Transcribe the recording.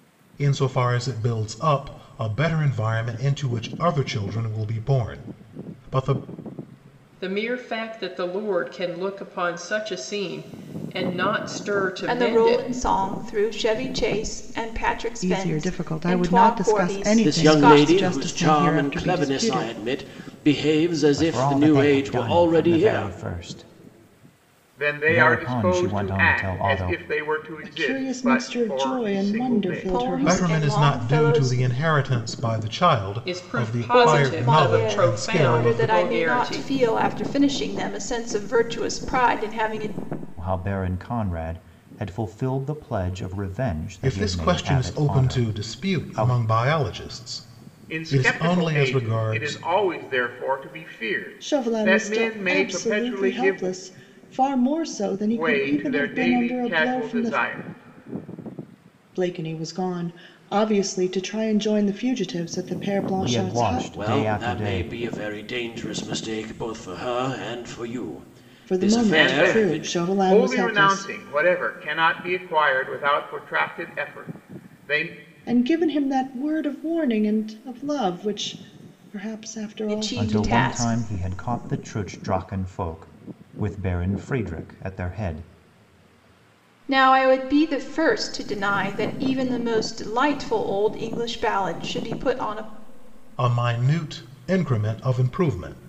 insofar as it builds up a better environment into which other children will be born. But the mere fact that the Lord can look upon such a scene and not stir to mend it. And the Roland song through Chevy Chase and Patrick Spence. Easy or difficult, I would not discuss anything. This young lady, whose charm and cleverness, I admit, behaves as if the new age were already here. First. Then they are disposed to act as if they were to exist. A curious mixture of joy and wonder filled her heart. Betterment is not due to the inheritance by the child of the acquired knowledge and skill of the that I may not feel after finishing them a sense of virtuous pride in having it. How Baron Conrad had fulfilled the pledge of revenge. If this question is open to dispute among biologists, it is only as regards. It is always, therefore, to be feared Chauvelin that men may perpetually helpless. Far more so than he could even have been under a blow from the Blakeney was gone, obviously to try and join the fugitives at the Père Blanchard's hut. Well, that may be a very dangerous mistake both for her and for you. For the moment, true, Chauvelin was helpless. Renouncing whatever cannot be acquired without protracted effort. And given him that word of warning and of love, which perhaps after all until one time he had caught the Trutsch-Drachen folk, with Baron Friedrich at their head. Now I would be the first to deny that even the most delightful old English ballad should be put on a minute increment of improvement.